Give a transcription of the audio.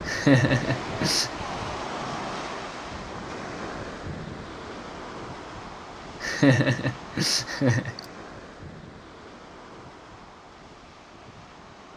(no speech)